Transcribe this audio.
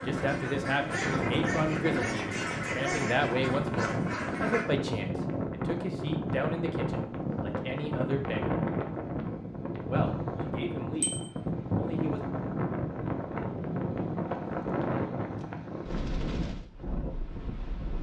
Just after this happened, Apron Grizzly was tramping that way once more, as if by chance, and took his seat down in the kitchen, like any other beggar. Well, she gave him leave, only he was...